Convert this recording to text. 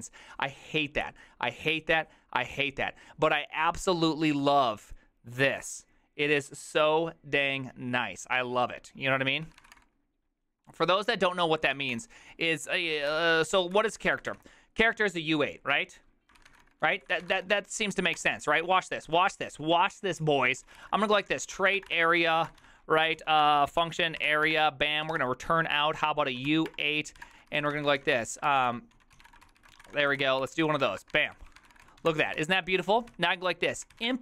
I hate that. I hate that. I hate that. But I absolutely love this. It is so dang nice. I love it. You know what I mean? For those that don't know what that means, is so what is character? Character is a U8, right? Right? That seems to make sense, right? Watch this. Watch this. Watch this, boys. I'm going to go like this. Trait area, right? Function area. Bam. We're going to return out. How about a U8? And we're going to go like this. There we go. Let's do one of those. Bam. Look at that. Isn't that beautiful? Now I go like this. Imp